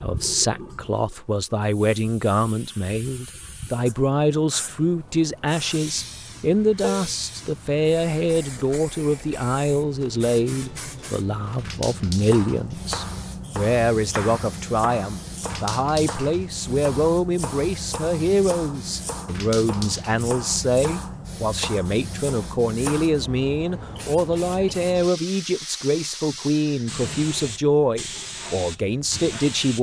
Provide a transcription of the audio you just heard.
Of sackcloth was thy wedding garment made, thy bridal's fruit is ashes. In the dust the fair-haired daughter of the Isles is laid, the love of millions. Where is the Rock of Triumph, the high place where Rome embraced her heroes? Rhodes' annals say, was she a matron of Cornelia's mien, or the light air of Egypt's graceful queen, profuse of joy? Or 'gainst it did she